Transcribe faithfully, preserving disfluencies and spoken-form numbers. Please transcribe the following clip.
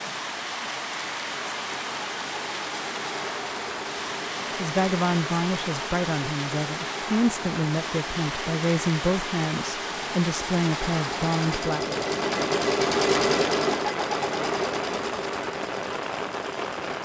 His vagabond varnish was bright on him as ever. He instantly met the attempt by raising both hands and displaying a pair of bronze black.